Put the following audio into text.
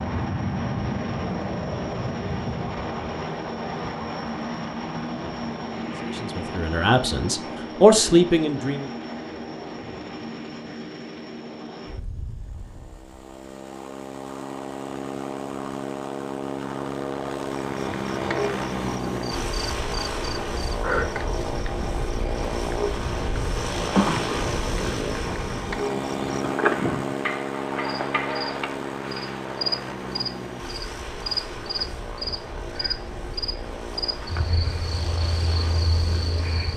With her in her absence, or sleeping and dreaming.